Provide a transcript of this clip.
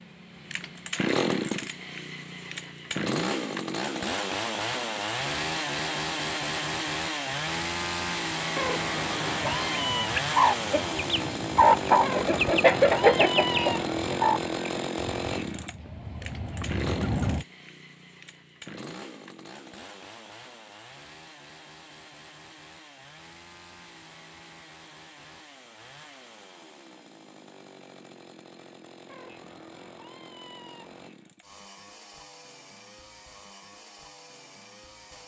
(no speech)